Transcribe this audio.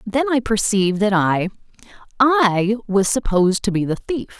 Then I perceived that I was supposed to be the thief.